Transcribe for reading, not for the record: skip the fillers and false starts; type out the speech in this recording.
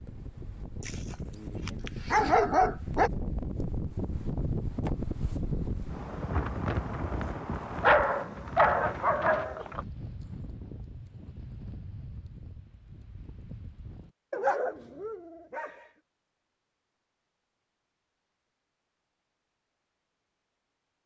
(no speech)